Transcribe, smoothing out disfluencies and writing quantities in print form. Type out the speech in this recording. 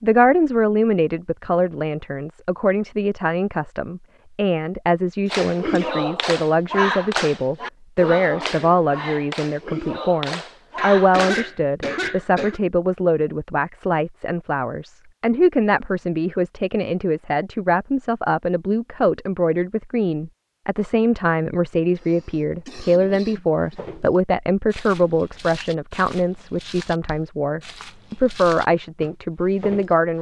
The gardens were illuminated with colored lanterns, according to the Italian custom, and, as is usual in countries where the luxuries of the table, the rarest of all luxuries in their complete form, are well understood, the supper table was loaded with wax lights and flowers. And who can that person be who has taken it into his head to wrap himself up in a blue coat embroidered with green? At the same time, Mercedes reappeared, paler than before, but with that imperturbable expression of countenance which she sometimes wore. I prefer, I should think, to breathe in the garden